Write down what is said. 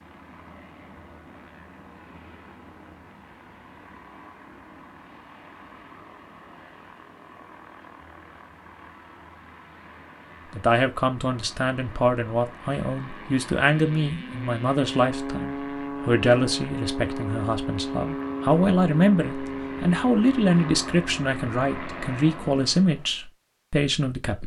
But I have come to understand and pardon what I own used to anger me in my mother's lifetime, her jealousy respecting her husband's love. How well I remember it, and how little any description I can write can recall his image. Passion of the Captain.